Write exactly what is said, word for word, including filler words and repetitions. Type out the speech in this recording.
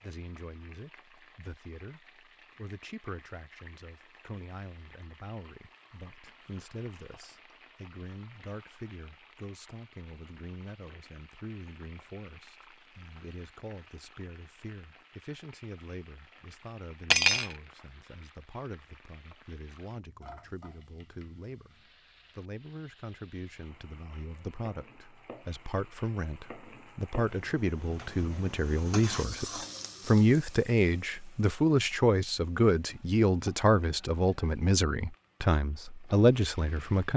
Does he enjoy music, the theater, or the cheaper attractions of Coney Island and the Bowery? But instead of this, a grim, dark figure goes stalking over the green meadows and through the green forest, and it is called the spirit of fear. Efficiency of labor is thought of in the narrower sense as the part of the product that is logically attributable to labor. The laborer's contribution to the value of the product, as part from rent, the part attributable to material resources. From youth to age, the foolish choice of goods yields its harvest of ultimate misery. Times, a legislator from a country